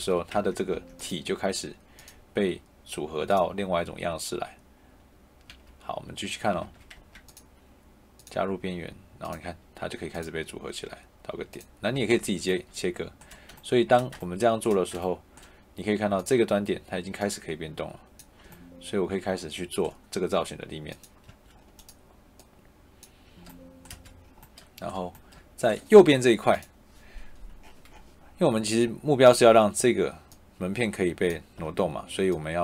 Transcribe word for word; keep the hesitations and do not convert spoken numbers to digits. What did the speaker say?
时候，它的这个体就开始被组合到另外一种样式来。好，我们继续看哦，加入边缘，然后你看它就可以开始被组合起来到个点。那你也可以自己切切割。所以当我们这样做的时候，你可以看到这个端点它已经开始可以变动了。所以我可以开始去做这个造型的立面。然后在右边这一块，因为我们其实目标是要让这个门片可以被挪动嘛，所以我们要